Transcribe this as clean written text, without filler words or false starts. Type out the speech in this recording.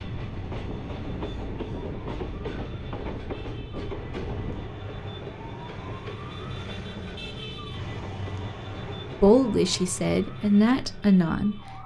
Boldly she said, and that anon,